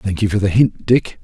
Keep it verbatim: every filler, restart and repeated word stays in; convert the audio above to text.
Thank you for the hint, Dick.